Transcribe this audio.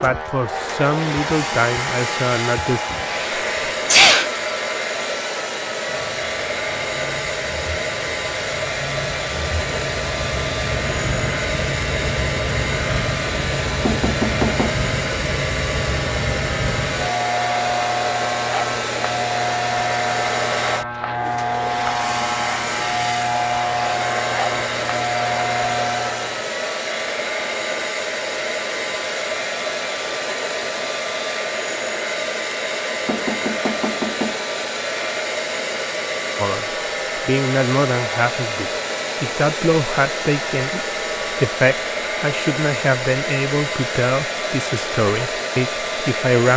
but for some little time I saw not just color, being not more than half as big. If that blow had taken effect, I should not have been able to tell this story. If I ran